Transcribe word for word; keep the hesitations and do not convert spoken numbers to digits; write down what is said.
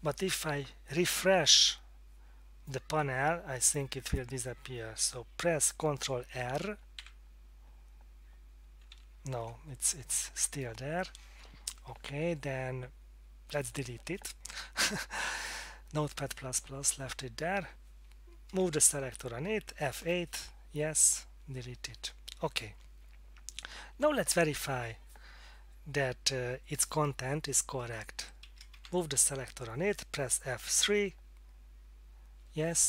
but if I refresh the panel, I think it will disappear. So press Control R. No, it's it's still there. Okay, then let's delete it. Notepad plus plus, left it there. Move the selector on it, F eight, yes, delete it. Okay. Now let's verify that uh, its content is correct. Move the selector on it, press F three, yes,